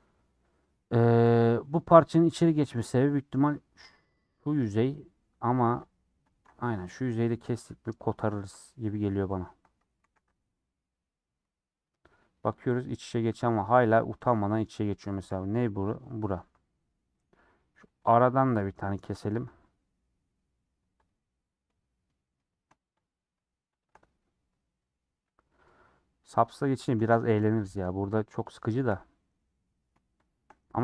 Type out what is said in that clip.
Bu parçanın içeri geçme sebebi büyük ihtimal şu yüzey ama aynen şu yüzeyde kestik bir kotarırız gibi geliyor bana. Bakıyoruz iç içe geçen ama hala utanmadan iç içe geçiyor mesela. Ne bura? Şu aradan da bir tane keselim. Sapsa geçince biraz eğleniriz ya. Burada çok sıkıcı da.